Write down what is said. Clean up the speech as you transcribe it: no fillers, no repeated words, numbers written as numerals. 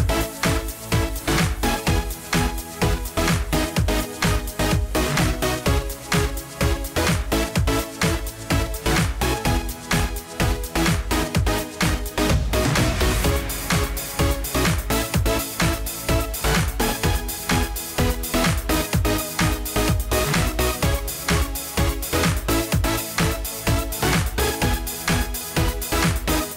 (no speech)